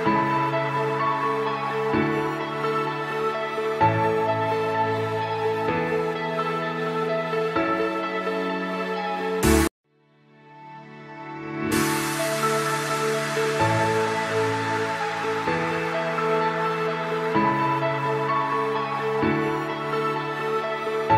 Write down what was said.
(no speech)